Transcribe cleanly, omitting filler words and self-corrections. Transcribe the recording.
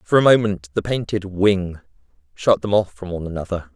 For a moment, the painted wing shut them off from one another.